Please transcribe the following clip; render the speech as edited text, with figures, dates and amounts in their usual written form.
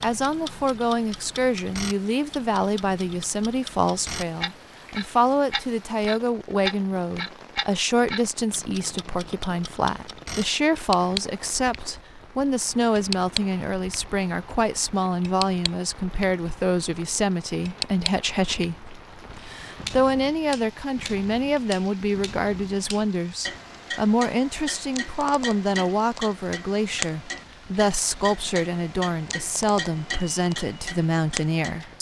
As on the foregoing excursion, you leave the valley by the Yosemite Falls Trail and follow it to the Tioga Wagon Road, a short distance east of Porcupine Flat. The sheer falls, except when the snow is melting in early spring, are quite small in volume as compared with those of Yosemite and Hetch Hetchy, though in any other country many of them would be regarded as wonders. A more interesting problem than a walk over a glacier, thus sculptured and adorned, is seldom presented to the mountaineer.